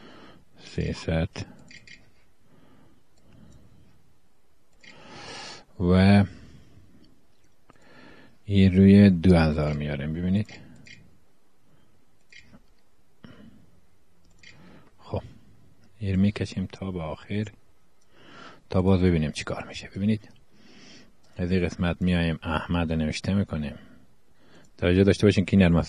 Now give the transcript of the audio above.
see that و این روی 2000 میاریم. ببینید خب این میکشیم تا به آخر تا باز ببینیم چی کار میشه. ببینید از این قسمت میایم احمد نوشته میکنیم. توجه داشته باشین که این نرم